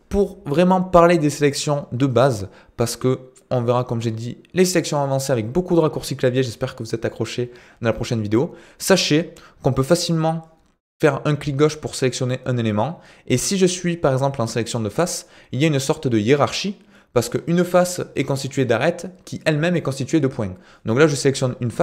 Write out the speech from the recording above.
pour vraiment parler des sélections de base, parce que on verra, comme j'ai dit, les sélections avancées avec beaucoup de raccourcis clavier. J'espère que vous êtes accrochés dans la prochaine vidéo. Sachez qu'on peut facilement faire un clic gauche pour sélectionner un élément. Et si je suis par exemple en sélection de face, il y a une sorte de hiérarchie parce qu'une face est constituée d'arêtes qui elle-même est constituée de points. Donc là, je sélectionne une face.